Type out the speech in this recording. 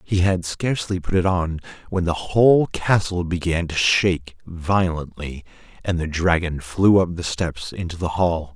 He had scarcely put it on when the whole castle began to shake violently, and the dragon flew up the steps into the hall.